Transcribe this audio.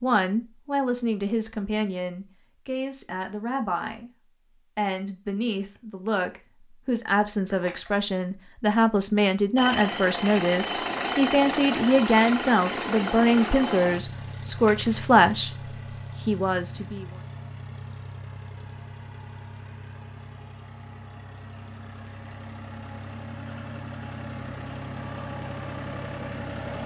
One, while listening to his companion, gazed at the rabbi, and beneath the look, whose absence of expression the hapless man did not at first notice, he fancied he again felt the burning pincers scorch his flesh. He was to be one.